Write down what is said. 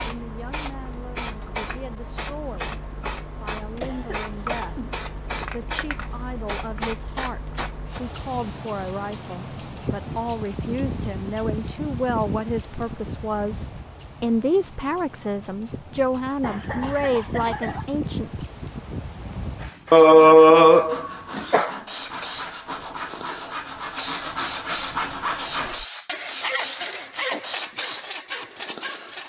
when the young man learned that he had destroyed, by a lingering death, the chief idol of his heart, he called for a rifle. But all refused him, knowing too well what his purpose was. In these paroxysms Johanna raved like an ancient.